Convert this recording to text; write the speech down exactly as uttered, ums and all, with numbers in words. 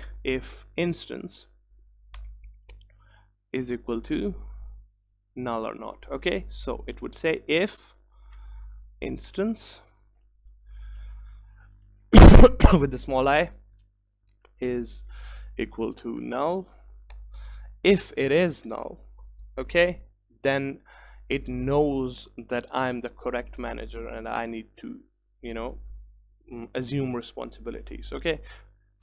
if instance is equal to null or not. Okay, so it would say if instance with the small I is equal to null. If it is null, okay, then it knows that I'm the correct manager and I need to, you know, assume responsibilities. Okay,